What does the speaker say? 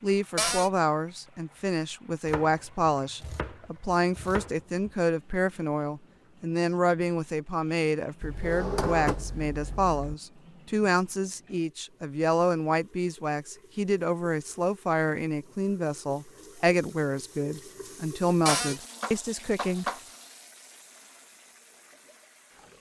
leave for 12 hours, and finish with a wax polish, applying first a thin coat of paraffin oil and then rubbing with a pomade of prepared wax made as follows. 2 ounces each of yellow and white beeswax heated over a slow fire in a clean vessel, agate ware is good, until melted. Taste is cooking.